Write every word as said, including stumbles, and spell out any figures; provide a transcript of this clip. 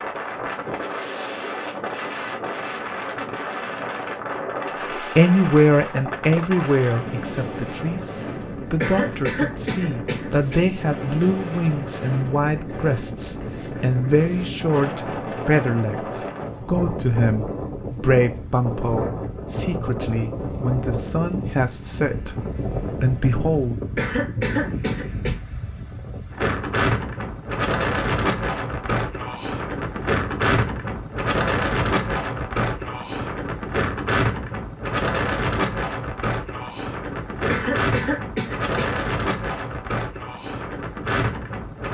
Anywhere and everywhere except the trees, the doctor could see that they had blue wings and white breasts and very short feather legs. Go to him, brave Bumpo, secretly when the sun has set, and behold,